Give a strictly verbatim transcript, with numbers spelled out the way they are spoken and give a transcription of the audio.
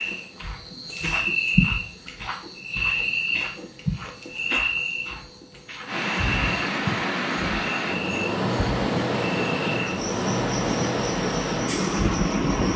(no speech)